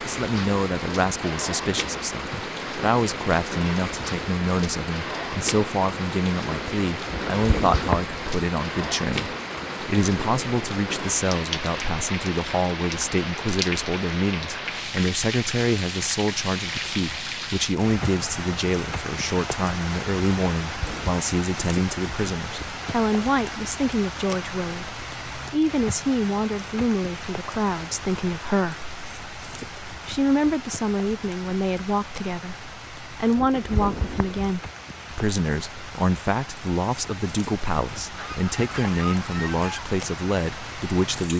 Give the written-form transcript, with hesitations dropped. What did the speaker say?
Just let me know that the rascal was suspicious of something. But I was crafty enough to take no notice of him, and so far from giving up my plea, I only thought how I could put it on good train. It is impossible to reach the cells without passing through the hall where the state inquisitors hold their meetings, and their secretary has the sole charge of the key, which he only gives to the jailer for a short time in the early morning whilst he is attending to the prisoners. Ellen White was thinking of George Willard, even as he wandered gloomily through the crowds thinking of her. She remembered the summer evening when they had walked together, and wanted to walk with him again. Prisoners are in fact the lofts of the ducal palace, and take their name from the large plates of lead with which the roof